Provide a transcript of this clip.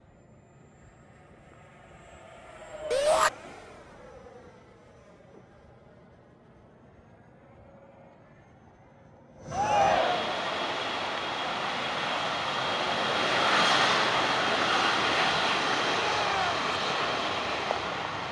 (no speech)